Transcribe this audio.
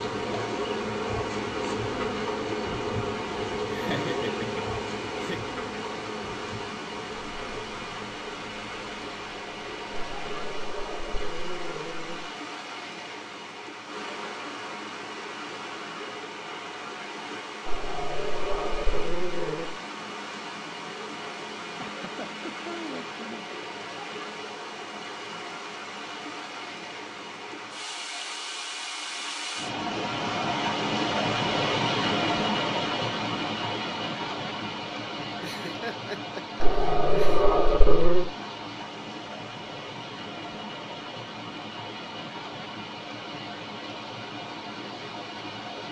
(no speech)